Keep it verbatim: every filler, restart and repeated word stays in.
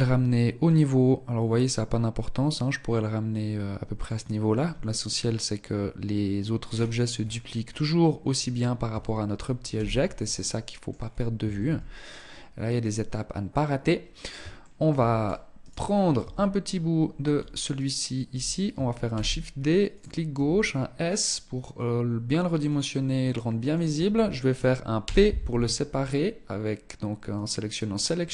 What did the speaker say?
Ramener au niveau, alors vous voyez ça n'a pas d'importance, hein, je pourrais le ramener euh, à peu près à ce niveau-là. L'essentiel c'est que les autres objets se dupliquent toujours aussi bien par rapport à notre petit object, et c'est ça qu'il ne faut pas perdre de vue. Là il y a des étapes à ne pas rater. On va prendre un petit bout de celui-ci ici, on va faire un Shift D, clic gauche, un S pour euh, bien le redimensionner, le rendre bien visible. Je vais faire un P pour le séparer avec donc en sélectionnant Selection.